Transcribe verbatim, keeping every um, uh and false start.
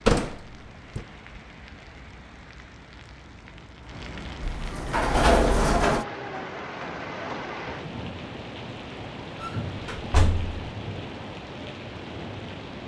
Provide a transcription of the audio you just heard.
(no speech)